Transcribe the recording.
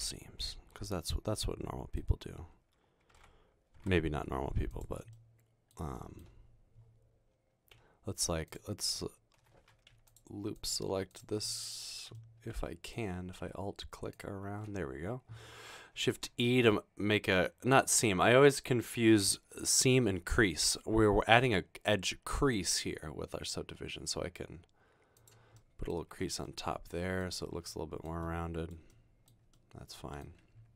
seems, because that's what normal people do. Maybe not normal people, but let's loop select this if I can. If I alt click around, there we go. Shift E to make a, not seam. I always confuse seam and crease. We're adding a edge crease here with our subdivision, so I can put a little crease on top there so it looks a little bit more rounded. That's fine.